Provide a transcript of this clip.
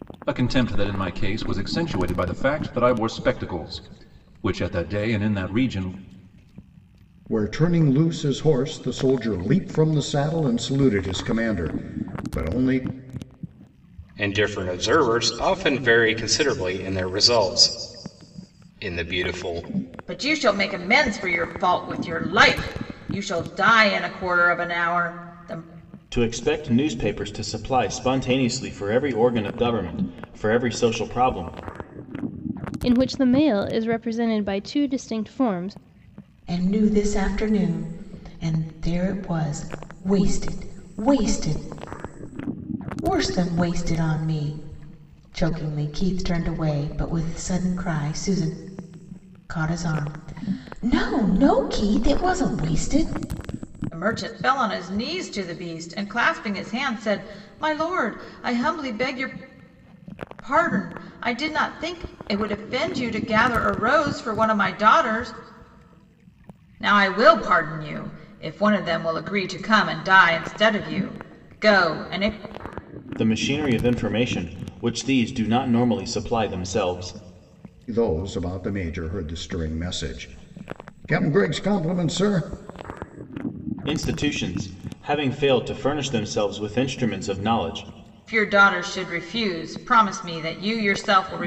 a contempt that in my case was accentuated by the fact that I wore spectacles, which at that day and in that region. Where turning loose his horse, the soldier leaped from the saddle and saluted his commander, but only... And different observers often vary considerably in their results. In the beautiful... But you shall make amends for your fault with your life. You shall die in 1/4 of an hour. To expect newspapers to supply spontaneously for every organ of government, for every social problem, in which the male is represented by 2 distinct forms, and knew this afternoon, and there it was, wasted, worse than wasted on me. Chokingly, Keith turned away, but with a sudden cry, Susan caught his arm. No, Keith, it wasn't wasted. The merchant fell on his knees to the beast, and clasping his hands said, My lord, I humbly beg your pardon. I did not think it would offend you to gather a rose for one of my daughters. Now I will pardon you, if one of them will agree to come and die instead of you. Go, and if... The machinery of information, which these do not normally supply themselves. Those about the Major heard the stirring message. Captain Gregg's compliments, sir. Institutions, having failed to furnish themselves with instruments of knowledge. If your daughters should refuse, promise me that you yourself will